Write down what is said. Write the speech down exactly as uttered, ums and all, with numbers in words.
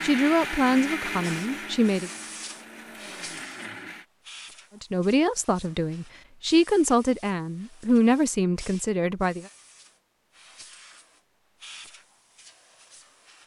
She drew up plans of economy. She made it what nobody else thought of doing. She consulted Anne, who never seemed considered by the